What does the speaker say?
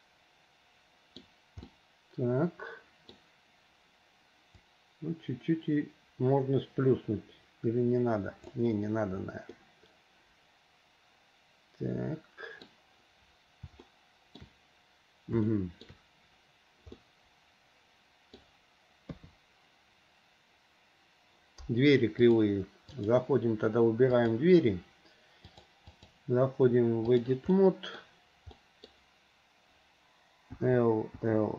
Так. Ну, чуть-чуть и можно сплюснуть. Или не надо? Не надо, наверное. Так. Угу. Двери кривые. Заходим, тогда убираем двери. Заходим в Edit Mode. L.